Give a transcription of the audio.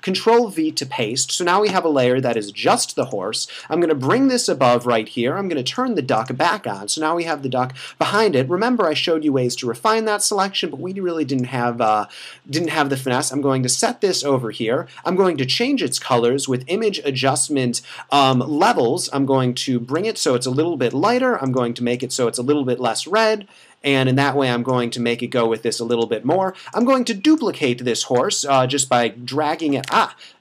Control-V to paste, so now we have a layer that is just the horse. I'm going to bring this above right here. I'm going to turn the duck back on, so now we have the duck behind it. Remember, I showed you ways to refine that selection, but we really didn't have the finesse. I'm going to set this over here. I'm going to change its colors with image adjustment levels. I'm going to bring it so it's a little bit lighter. I'm going to make it so it's a little bit less red. And in that way, I'm going to make it go with this a little bit more. I'm going to duplicate this horse just by dragging it.